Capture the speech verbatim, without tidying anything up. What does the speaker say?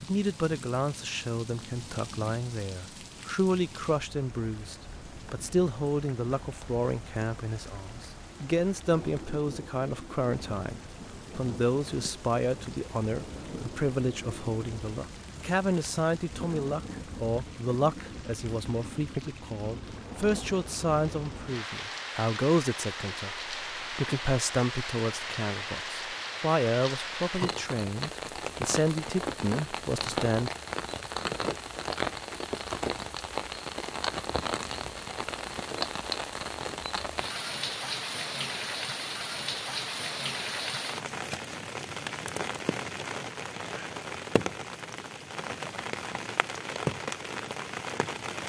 It needed but a glance to show them Kentuck lying there, cruelly crushed and bruised, but still holding the luck of Roaring Camp in his arms. Again Stumpy imposed a kind of quarantine from those who aspired to the honor and privilege of holding the luck. Kevin assigned to Tommy Luck, or the Luck as he was more frequently called, first showed signs of improvement. "How goes it?" said Kentuck, looking past Stumpy towards the candy box. Fire was properly trained, and Sandy Tipton was to stand